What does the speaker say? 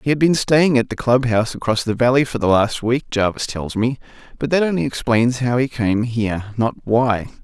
He had been staying at the clubhouse across the valley for the last week, Jarvis tells me, but that only explains how he came here, not why.